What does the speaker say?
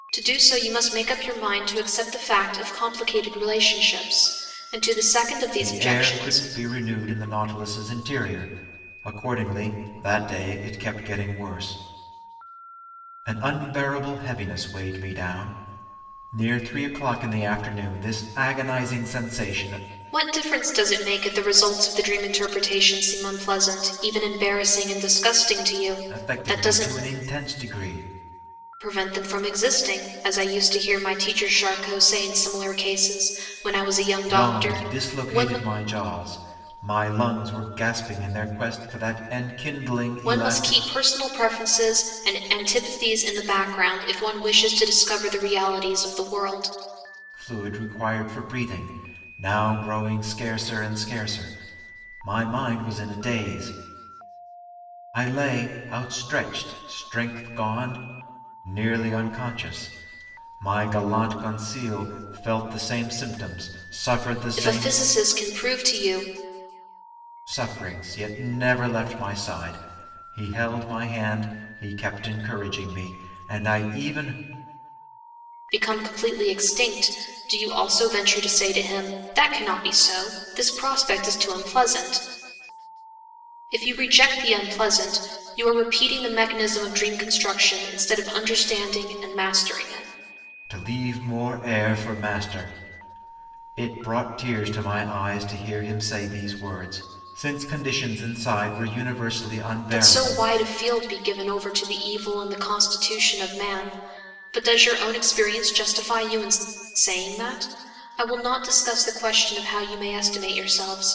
To do so you must make up your mind to accept the fact of complicated relationships. And to the second of these objections... The air couldn't be renewed in the Nautilus's interior. Accordingly, that day it kept getting worse. An unbearable heaviness weighed me down. Near 3 o'clock in the afternoon, this agonizing sensation of... What difference does it make if the results of the dream interpretation seem unpleasant, even embarrassing and disgusting to you? That doesn't... to an intense degree. Prevent them from existing, as I used to hear my teacher Charcot say in similar cases when I was a young doctor. Yawn dislocated my jaws. My lungs were gasping in their quest for that enkindling... One must keep personal preferences and antipathies in the background if one wishes to discover the realities of the world. Fluid required for breathing, now growing scarcer and scarcer. My mind was in a daze. I lay outstretched, strength gone, nearly unconscious. My gallant Conseil felt the same symptoms, suffered the same... If a physicist can prove to you... sufferings, yet never left my side. He held my hand, he kept encouraging me, and I even... Become completely extinct, do you also venture to say to him, that cannot be so, this prospect is too unpleasant? If you reject the unpleasant, you are repeating the mechanism of dream construction instead of understanding and mastering it. To leave more air for master. It brought tears to my eyes to hear him say these words, since conditions inside were universally unbearable. But so wide a field be given over to the evil and the constitution of man. But does your own experience justify you in saying that? I will not discuss the question of how you may estimate yourselves.